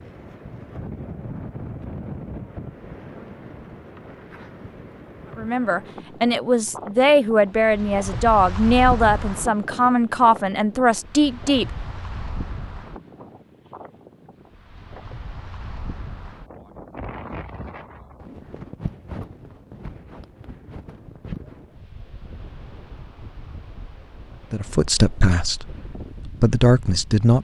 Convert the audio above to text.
Remember, and it was they who had buried me as a dog, nailed up in some common coffin and thrust deep, deep. That a footstep passed, but the darkness did not